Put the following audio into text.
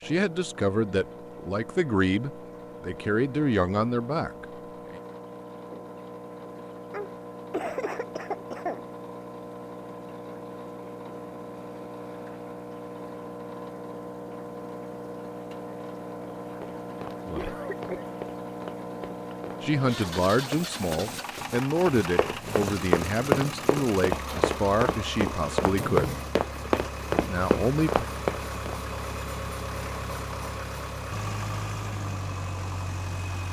She had discovered that, like the grebe, they carried their young on their back. She hunted large and small, and lorded it over the inhabitants of the lake as far as she possibly could. Now only...